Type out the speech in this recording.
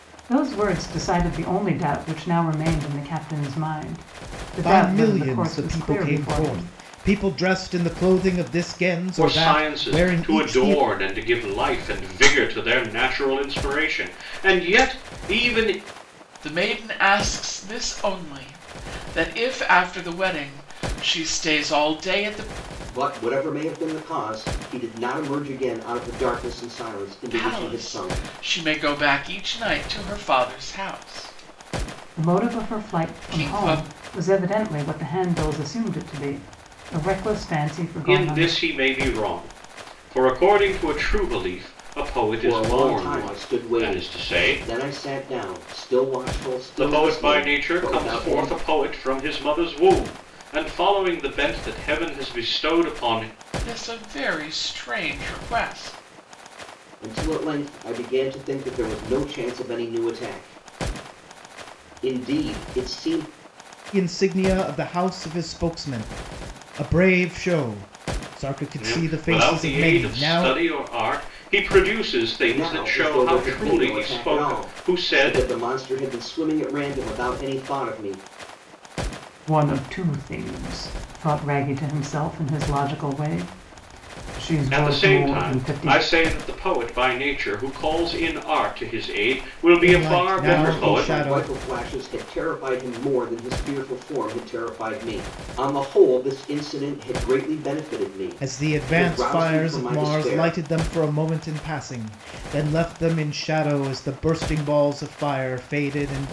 Those words decided the only doubt which now remained in the captain's mind. By millions the people came forth, people dressed in the clothing of this gens or that, sciences to adorn and to give life and vigor to their natural inspiration. And yet, even... The maiden asks this only, that if after the wedding she stays all day at the... But whatever may have been the cause, he did not emerge again out of the darkness and silence into which he had sunk. She may go back each night to her father's house. The motive of her flight from home was evidently what the handbills assumed it to be, a reckless fancy for going on. In this he may be wrong, for according to a true belief, a poet is born. For a long time I stood waiting. That is to say, then I sat down, still watchful, still the poet by nature comes forth a poet from his mother's womb, and following the bent that heaven has bestowed upon him. This a very strange request. Until at length I began to think that there was no chance of any new attack. Indeed, it seemed... The insignia of the house of his spokesman. A brave show. Sarka could see the faces of many. Now, study or art, he produces things that show how truly he spoke, who said that the monster had been swimming at random without any thought of me. One of two things, thought Raggy to himself in his logical way. She's at the same time, I say that the poet by nature who calls in art to his aid will be a far better poet. The rifle flashes had terrified him more than his fearful form had terrified me. On the whole, this incident had greatly benefited me. As the advanced fires of Mars lighted them for a moment in passing, then left them in shadow as the bursting balls of fire faded and